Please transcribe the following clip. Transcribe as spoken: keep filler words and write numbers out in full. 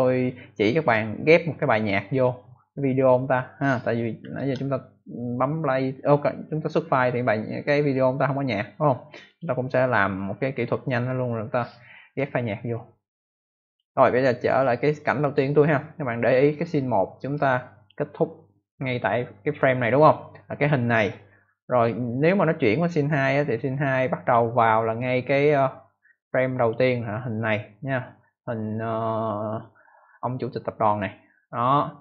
tôi chỉ các bạn ghép một cái bài nhạc vô video của ta ha, tại vì nãy giờ chúng ta bấm play, ok chúng ta xuất file thì bài cái video của ta không có nhạc, đúng không? Chúng ta cũng sẽ làm một cái kỹ thuật nhanh luôn rồi chúng ta ghép file nhạc vô. Rồi bây giờ trở lại cái cảnh đầu tiên của tôi ha, các bạn để ý cái scene một chúng ta kết thúc ngay tại cái frame này, đúng không? Là cái hình này. Rồi nếu mà nó chuyển qua scene hai thì scene hai bắt đầu vào là ngay cái frame đầu tiên là hình này nha, hình uh, ông chủ tịch tập đoàn này đó.